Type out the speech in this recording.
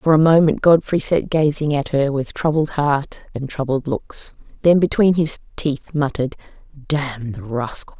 For a moment Godfrey sat gazing at her with troubled heart and troubled looks. Then between his teeth muttered, "Damn the rascal."